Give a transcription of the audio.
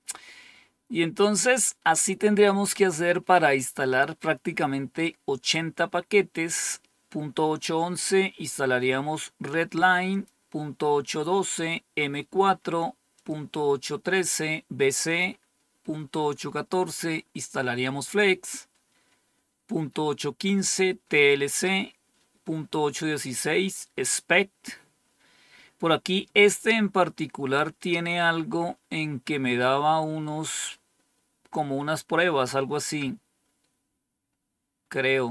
Y entonces así tendríamos que hacer para instalar prácticamente 80 paquetes. .811 instalaríamos Redline, .812 M4, .813 BC, .814 instalaríamos Flex, .815 TLC, .816 Spect. Por aquí este en particular tiene algo en que me daba como unas pruebas, algo así, creo.